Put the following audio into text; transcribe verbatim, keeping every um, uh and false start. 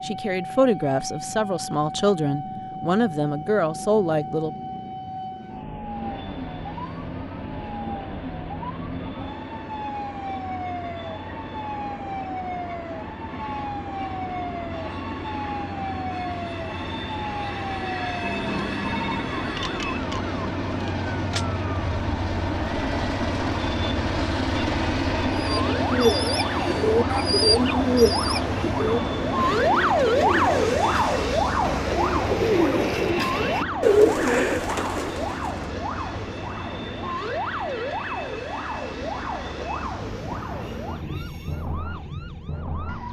She carried photographs of several small children, one of them a girl so like little